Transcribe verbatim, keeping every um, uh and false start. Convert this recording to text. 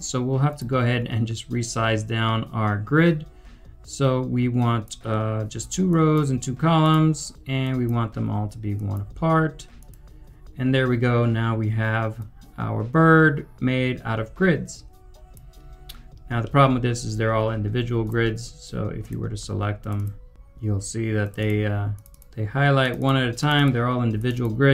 So we'll have to go ahead and just resize down our grid. So we want uh, just two rows and two columns, and we want them all to be one apart. And there we go. Now we have our bird made out of grids. Now the problem with this is they're all individual grids. So if you were to select them, you'll see that they, uh, they highlight one at a time. They're all individual grids.